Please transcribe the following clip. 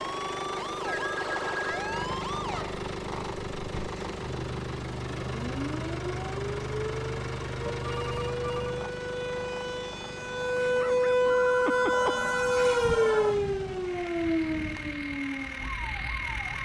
(no speech)